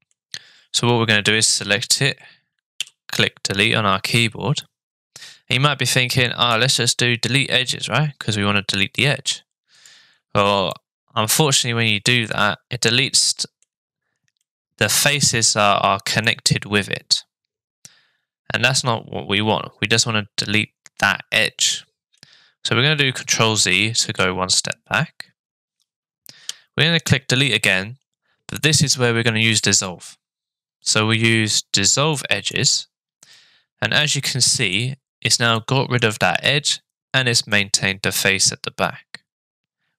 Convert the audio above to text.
So what we're going to do is select it, click delete on our keyboard. And you might be thinking, let's just do delete edges, right? Because we want to delete the edge. Well, unfortunately, when you do that, it deletes the faces that are connected with it. And that's not what we want. We just want to delete that edge. So we're going to do Control-Z to go one step back. We're going to click delete again, but this is where we're going to use dissolve. So we use dissolve edges, and as you can see, it's now got rid of that edge and it's maintained the face at the back.